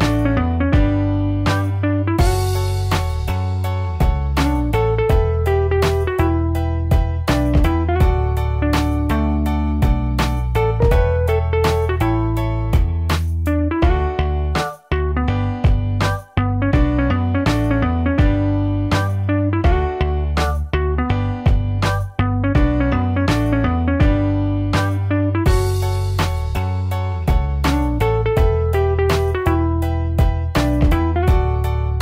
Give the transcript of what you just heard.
(no speech)